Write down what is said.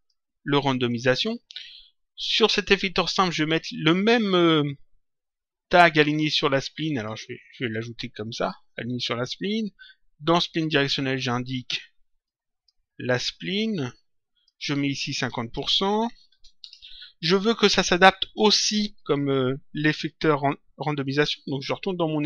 le randomisation. Sur cet effecteur simple, je vais mettre le même tag aligné sur la spline. Alors je vais l'ajouter comme ça, aligné sur la spline. Dans spline directionnel, j'indique la spline. Je mets ici 50%. Je veux que ça s'adapte aussi comme l'effecteur randomisation. Donc je retourne dans mon